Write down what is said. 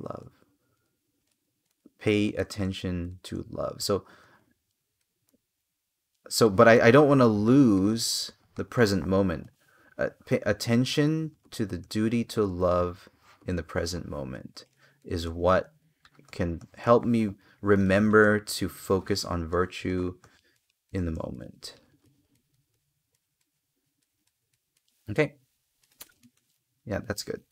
love. Pay attention to love. But I don't want to lose the present moment. Pay attention to the duty to love in the present moment is what can help me remember to focus on virtue in the moment. Okay. Yeah, that's good.